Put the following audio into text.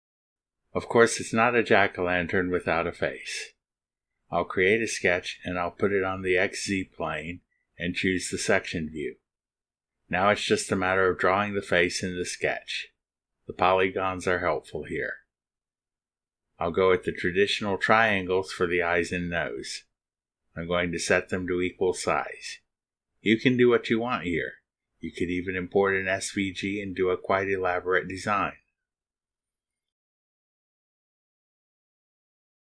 Of course, it's not a jack-o'-lantern without a face. I'll create a sketch and I'll put it on the XZ plane and choose the section view. Now it's just a matter of drawing the face in the sketch. The polygons are helpful here. I'll go with the traditional triangles for the eyes and nose. I'm going to set them to equal size. You can do what you want here. You could even import an SVG and do a quite elaborate design.